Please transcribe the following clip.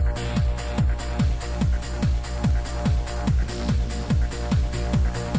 (no speech)